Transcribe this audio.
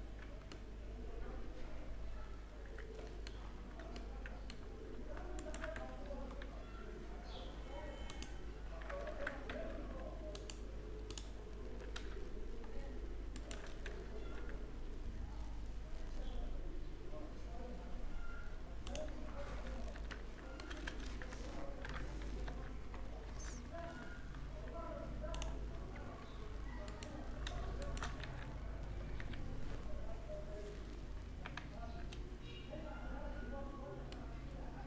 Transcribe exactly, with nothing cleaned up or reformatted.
(no speech)